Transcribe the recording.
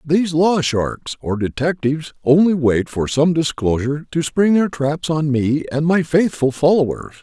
These law sharks, or detectives, only wait for some disclosure to spring their traps on me and my faithful followers.